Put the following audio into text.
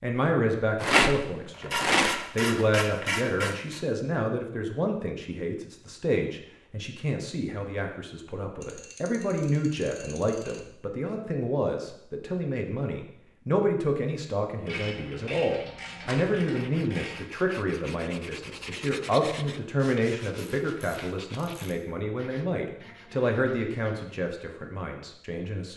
And Myra is back at the telephone exchange. They were glad enough to get her, and she says now that if there's one thing she hates, it's the stage, and she can't see how the actresses put up with it. Everybody knew Jeff and liked him, but the odd thing was that till he made money, nobody took any stock in his ideas at all. I never knew the meanness, the trickery of the mining business, the sheer obstinate determination of the bigger capitalists not to make money when they might, till I heard the accounts of Jeff's different mines, Change and